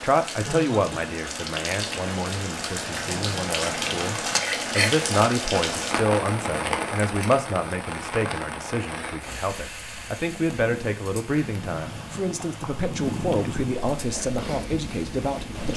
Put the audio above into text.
Trot, I tell you what, my dear, said my aunt one morning in the Christmas season when I left school, as this knotty point is still unsettled, and as we must not make a mistake in our decision if we can help it, I think we had better take a little breathing time. For instance, the perpetual quarrel between the artists and the half-educated about the